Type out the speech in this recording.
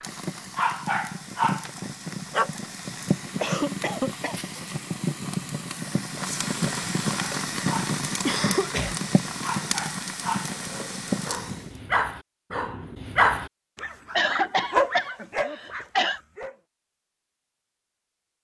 (no speech)